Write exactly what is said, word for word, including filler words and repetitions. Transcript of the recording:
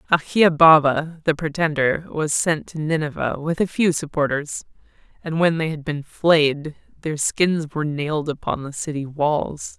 Achiababa, the pretender, was sent to Nineveh with a few supporters, and when they had been flayed, their skins were nailed upon the city walls.